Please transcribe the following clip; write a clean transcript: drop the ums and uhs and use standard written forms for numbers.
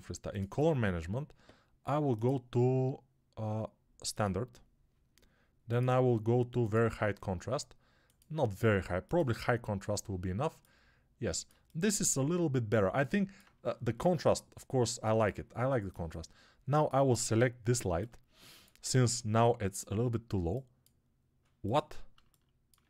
freestyle. In color management, I will go to standard. Then I will go to very high contrast. Not very high, probably high contrast will be enough. Yes, this is a little bit better. I think the contrast, of course, I like it. I like the contrast. Now I will select this light, since now it's a little bit too low. What?